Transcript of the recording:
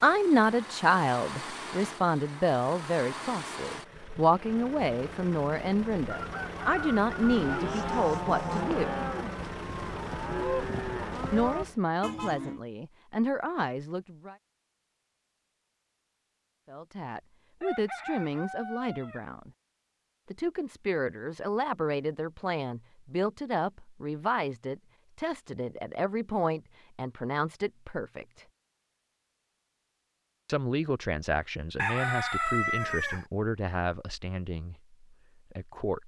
"I'm not a child," responded Belle very crossly, walking away from Nora and Brenda. "I do not need to be told what to do." Nora smiled pleasantly, and her eyes looked right at the felt hat, with its trimmings of lighter brown. The two conspirators elaborated their plan, built it up, revised it, tested it at every point, and pronounced it perfect. Some legal transactions, a man has to prove interest in order to have a standing at court.